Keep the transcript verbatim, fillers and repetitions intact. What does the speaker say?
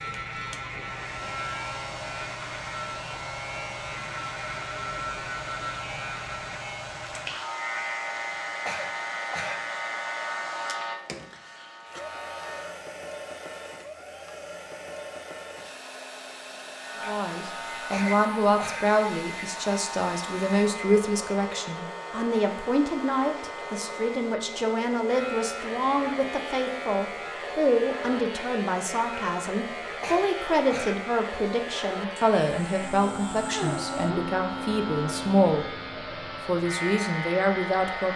And one who acts proudly is chastised with the most ruthless correction. On the appointed night, the street in which Joanna lived was thronged with the faithful, who, undeterred by sarcasm, fully credited her prediction. Color and have foul complexions and become feeble and small. For this reason they are without hope